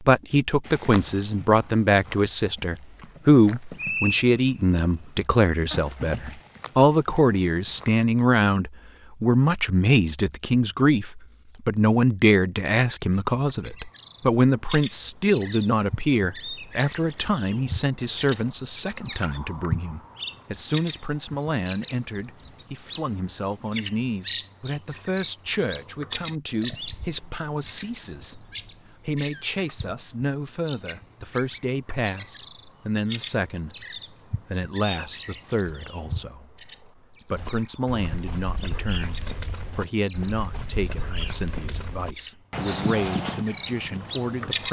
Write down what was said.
But he took the quinces and brought them back to his sister, who, when she had eaten them, declared herself better. All the courtiers standing round were much amazed at the King's grief, but no one dared to ask him the cause of it. But when the Prince still did not appear, after a time he sent his servants a second time to bring him. As soon as Prince Milan entered, he flung himself on his knees. "But at the first church we come to, his power ceases. He may chase us no further." The first day passed, and then the second, and at last the third also. But Prince Milan did not return, for he had not taken Hyacinthe's advice. With rage, the magician ordered the